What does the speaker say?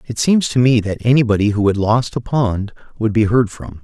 It seems to me that anybody who had lost a pond would be heard from.